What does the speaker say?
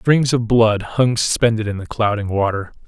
Rings of blood hung suspended in the clouding water.